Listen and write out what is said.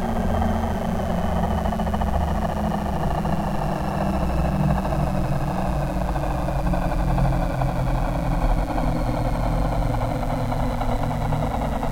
(no speech)